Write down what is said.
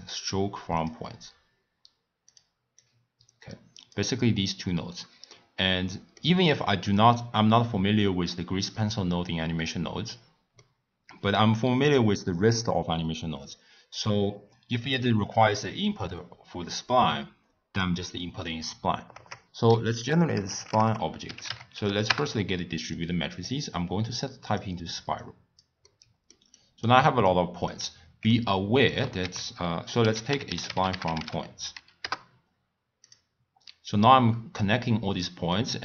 stroke from point. Okay, basically these two nodes. And even if I'm not familiar with the grease pencil node in animation nodes, but I'm familiar with the rest of animation nodes. So if it requires an input for the spline, then I'm just inputting spline. So let's generate a spline object. So let's firstly get the distributed matrices. I'm going to set the type into spiral. So now I have a lot of points. Be aware that, so let's take a spline from points. So now I'm connecting all these points